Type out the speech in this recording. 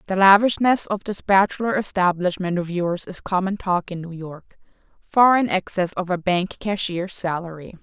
The lavishness of this bachelor establishment of yours is common talk in New York, far in excess of a bank cashier's salary.